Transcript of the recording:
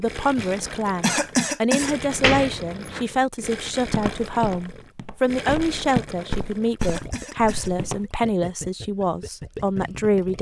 the ponderous clang, and in her desolation she felt as if shut out of home, from the only shelter she could meet with, houseless and penniless as she was, on that dreary